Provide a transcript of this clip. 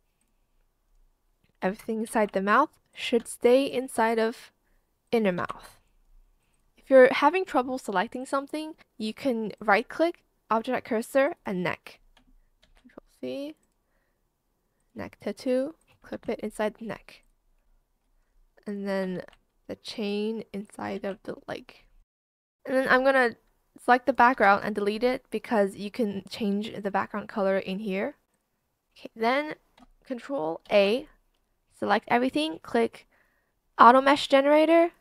Everything inside the mouth should stay inside of inner mouth. If you're having trouble selecting something, you can right-click, object cursor, and neck. Control-C, neck tattoo, clip it inside the neck. And then the chain inside of the leg. And then I'm gonna select the background and delete it because you can change the background color in here. Okay, then Control-A, select everything, click Auto Mesh Generator,